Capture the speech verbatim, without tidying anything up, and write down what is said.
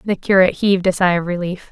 The curate heaved a sigh of relief.